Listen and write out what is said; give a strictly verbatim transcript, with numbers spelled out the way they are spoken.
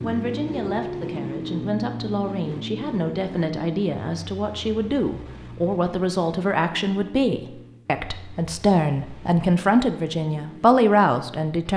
When Virginia left the carriage and went up to Laureen, she had no definite idea as to what she would do, or what the result of her action would be. And stern, and confronted Virginia, fully roused and determined.